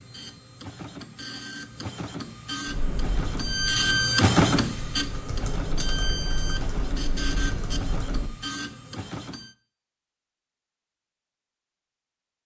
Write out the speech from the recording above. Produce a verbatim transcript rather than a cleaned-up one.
(no speech)